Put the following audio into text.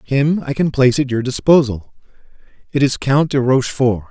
Him I can place at your disposal. It is Count de Rochefort.